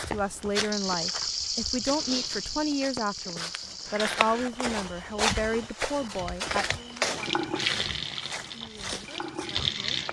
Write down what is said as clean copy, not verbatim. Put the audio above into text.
to us later in life. If we don't meet for 20 years afterwards, let us always remember how we buried the poor boy at